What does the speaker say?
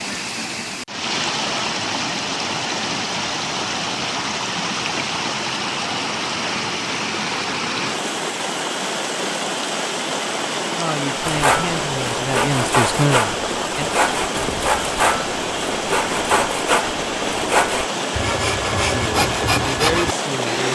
You playing casually to that youngster's car. Very slowly.